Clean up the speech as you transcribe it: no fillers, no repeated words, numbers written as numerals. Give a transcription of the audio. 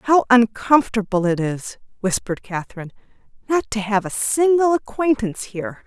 "How uncomfortable it is," whispered Catherine, "not to have a single acquaintance here."